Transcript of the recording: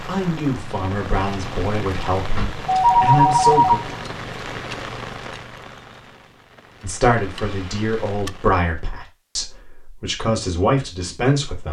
I knew Farmer Brown's boy would help me, and I'm so glad. And started for the dear old briar patch, which caused his wife to dispense with them